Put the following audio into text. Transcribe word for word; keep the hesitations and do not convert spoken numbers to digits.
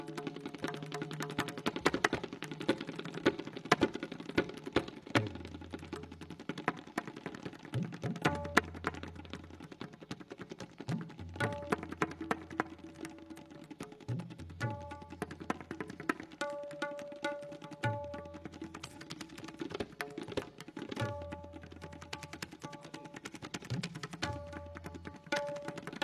(no speech)